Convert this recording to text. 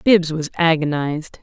Bibbs was agonized.